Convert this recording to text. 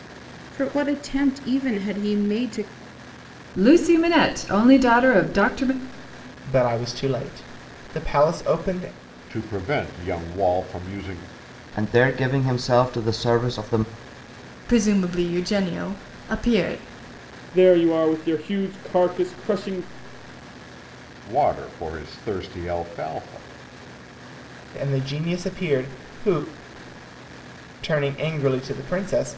For what attempt even had he made to... Lucy Manette, only daughter of Dr. But I was too late. The palace opened to prevent young Wall from using... And there giving himself to the service of the... Presumably Eugenio, appeared. There you are with your huge carcass crushing... water for his thirsty alfalfa. And the genius appeared, who, turning angrily to the princess,